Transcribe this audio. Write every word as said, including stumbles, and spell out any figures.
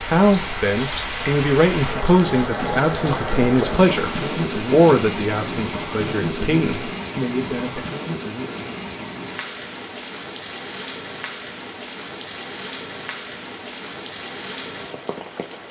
How, then, can we be right in supposing that the absence of pain is pleasure, or that the absence of pleasure is pain?